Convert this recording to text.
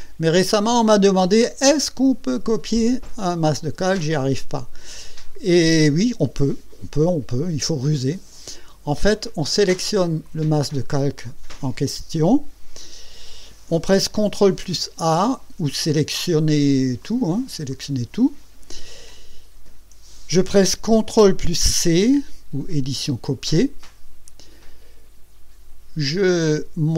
Mais récemment, on m'a demandé, est-ce qu'on peut copier un masque de calque? J'y arrive pas. Et oui, on peut, il faut ruser. En fait, on sélectionne le masque de calque en question, on presse CTRL+A ou sélectionner tout, Je presse CTRL+C ou édition copier. Je